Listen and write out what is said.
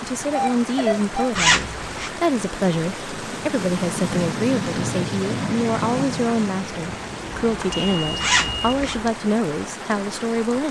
To say that one's E isn't poetized. That is a pleasure. Everybody has something agreeable to say to you, and you are always your own master. Cruelty to animals. All I should like to know is how the story will end.